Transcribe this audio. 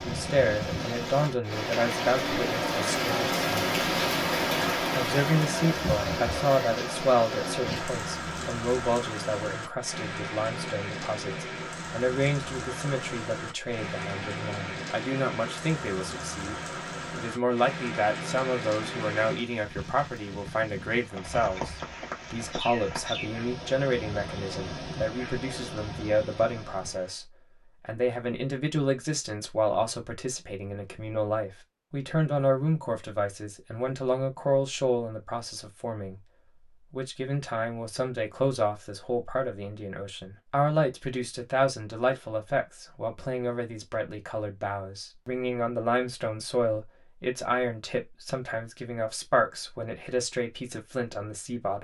You stared, and it dawned on me that I was about to witness a strange sight. Observing the seafloor, I saw that it swelled at certain points from low bulges that were encrusted with limestone deposits, and arranged with a symmetry that betrayed the hand of man. I do not much think they will succeed. It is more likely that some of those who are now eating up your property will find a grave themselves. These polyps have a unique generating mechanism that reproduces them via the budding process, and they have an individual existence while also participating in a communal life. We turned on our Ruhmkorff devices and went along a coral shoal in the process of forming, which given time will someday close off this whole part of the Indian Ocean. Our lights produced 1,000 delightful effects while playing over these brightly colored boughs, ringing on the limestone soil, its iron tip sometimes giving off sparks when it hit a stray piece of flint on the sea bottom.